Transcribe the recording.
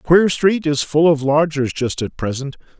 Queer Street is full of lodgers just at present,